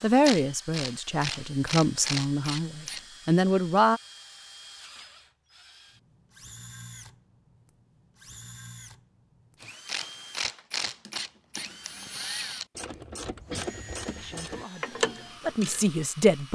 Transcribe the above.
The various birds chattered in clumps along the highway, and then would rise. Let me see his dead body.